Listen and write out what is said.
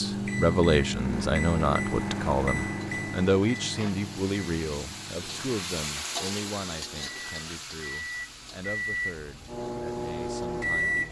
revelations, I know not what to call them. And though each seemed equally real, of two of them, only one, I think, can be true. And of the third, that may sometime be